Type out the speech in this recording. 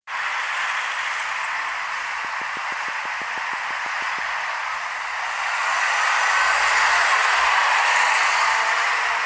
(no speech)